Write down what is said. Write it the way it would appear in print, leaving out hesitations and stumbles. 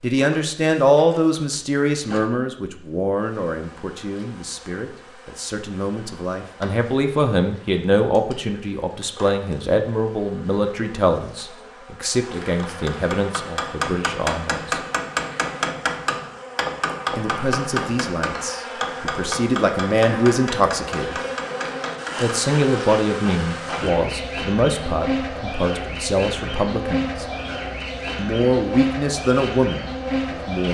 Did he understand all those mysterious murmurs which warn or importune the spirit at certain moments of life? Unhappily for him, he had no opportunity of displaying his admirable military talents, except against the inhabitants of the British Isles. In the presence of these lights, he proceeded like a man who is intoxicated. That singular body of men was, for the most part, composed of zealous republicans. More weakness than a woman, more